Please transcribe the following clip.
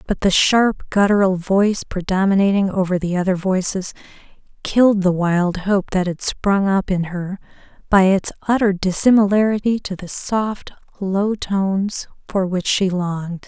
but the sharp, guttural voice predominating over the other voices killed the wild hope that had sprung up in her by its utter dissimilarity to the soft, low tones for which she longed.